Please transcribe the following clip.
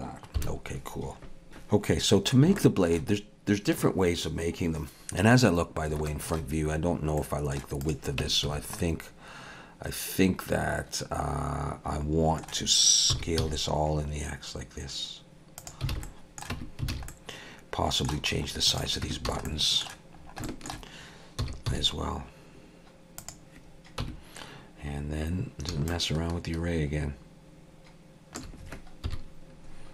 Okay, cool. Okay, so to make the blade, there's different ways of making them. And as I look, by the way, in front view, I don't know if I like the width of this, so I think that I want to scale this all in the X like this. Possibly change the size of these buttons as well. And then just mess around with the array again.